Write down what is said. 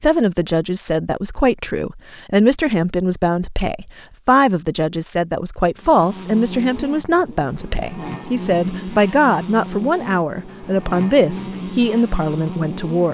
7 of the judges said that was quite true, and Mr. Hampden was bound to pay. 5 of the judges said that was quite false, and Mr. Hampden was not bound to pay. He said, "By God, not for 1 hour," and upon this he and the Parliament went to war.